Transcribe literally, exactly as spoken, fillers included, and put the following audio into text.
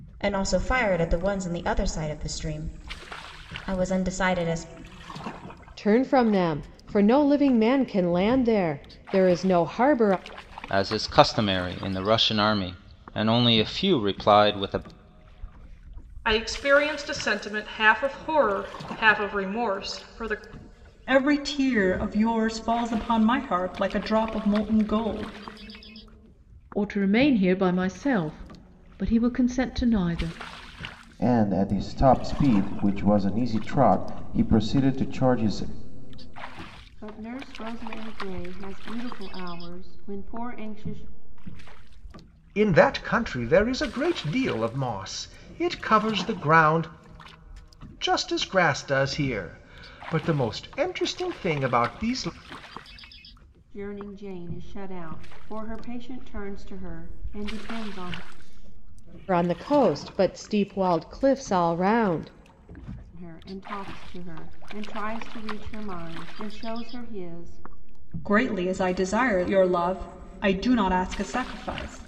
and also fired at the ones on the other side of the stream. I was undecided as... Turn from them, for no living man can land there. There is no harbor... As is customary in the Russian army, and only a few replied with a... I experienced a sentiment half of horror, half of remorse for the... Every tear of yours falls upon my heart like a drop of molten gold. Or to remain here by myself, but he will consent to neither. And at his top speed, which was an easy trot, he proceeded to charge his... But Nurse Rosemary Gray has beautiful hours when poor anxious... In that country there is a great deal of moss. It covers the ground just as grass does here. But the most interesting thing about these... Yearning Jane is shut out, for her patient turns to her and depends on her. We're on the coast, but steep-walled cliffs all round. Her and talks to her, and tries to reach her mind, and shows her his. Greatly as I desire your love, I do not ask a sacrifice.